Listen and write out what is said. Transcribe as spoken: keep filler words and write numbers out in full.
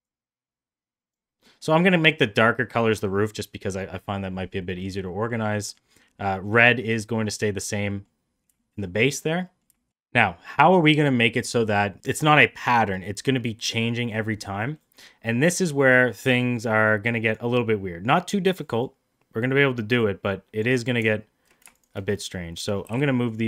So I'm going to make the darker colors the roof just because I, I find that might be a bit easier to organize. Uh, red is going to stay the same in the base there. Now, how are we going to make it so that it's not a pattern? It's going to be changing every time. And this is where things are going to get a little bit weird. Not too difficult. We're going to be able to do it, but it is going to get a bit strange. So I'm going to move these